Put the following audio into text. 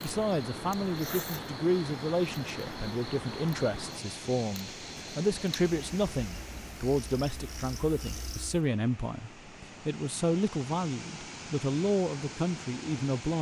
Besides, a family with different degrees of relationship and with different interests is formed, and this contributes nothing towards domestic tranquility. The Syrian Empire. It was so little valued that a law of the country even obliged